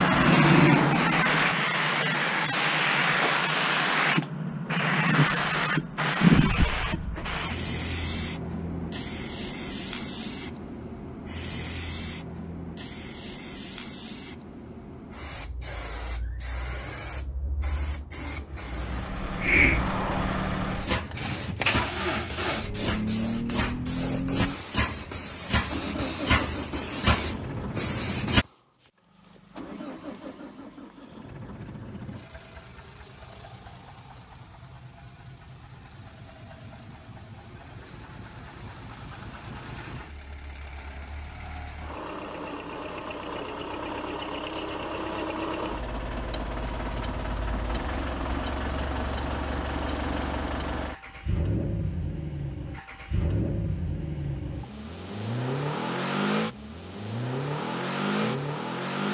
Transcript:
(no speech)